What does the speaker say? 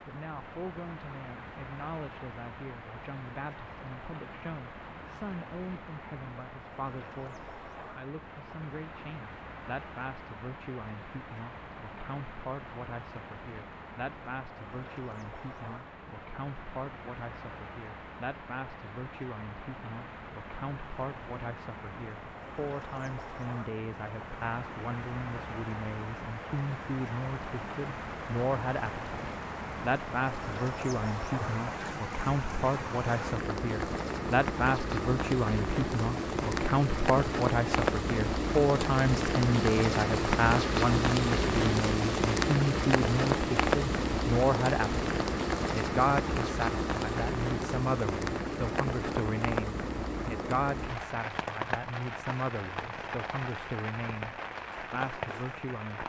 but now full-grown to man, acknowledged as I hear by John the Baptist and in public shown, Son owned from heaven by his Father's voice, I look for some great change. That fast to virtue I impute not, or count part what I suffer here. That fast to virtue I impute not, or count part what I suffer here. That fast to virtue I impute not, or count part what I suffer here. 4 times 10 days I have passed wandering this woody maze, and keen food more tasted, more had appetite. That fast to virtue I impute not, or count part what I suffer here. That fast to virtue I impute not, or count part what I suffer here. 4 times 10 days I have passed wandering this woody maze, and keen food more tasted, nor had appetite. Yet God can satisfy that need some other way, though hunger still remain. Yet God can satisfy that need some other way, though hunger still remain. Fast to virtue I impute